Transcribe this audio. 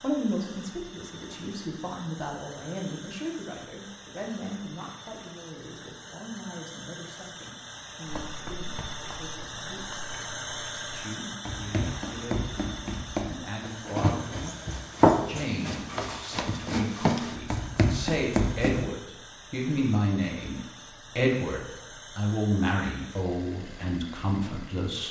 One of the most conspicuous of the chiefs who fought in the Battle of Miami was the Sherpa Rider, the red man who not quite familiar with long knives and leather stocking, and was boots. Jane, say, Edward, give me my name, Edward. I will marry old and comfortless